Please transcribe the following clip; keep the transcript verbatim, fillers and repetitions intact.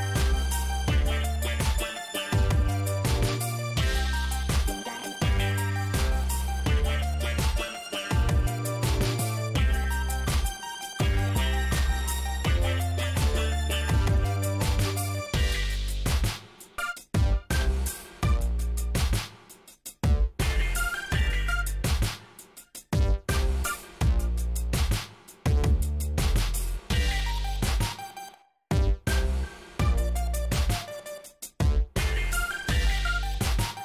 (no speech)